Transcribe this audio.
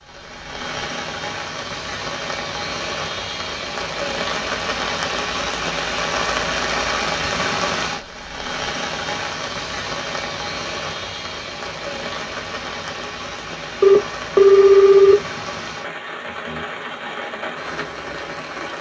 (no speech)